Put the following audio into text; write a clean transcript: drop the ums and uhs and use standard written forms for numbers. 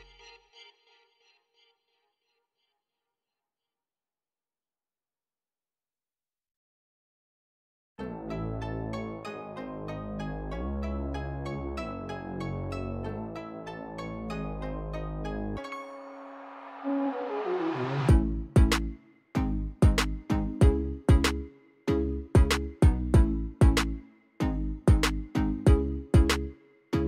(no speech)